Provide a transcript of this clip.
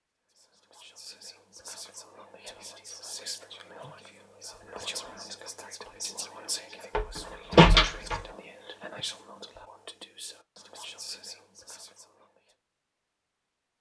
And I shall not allow him to do so.